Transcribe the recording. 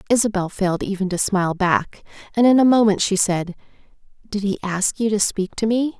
Isabel failed even to smile back, and in a moment she said, "Did he ask you to speak to me?"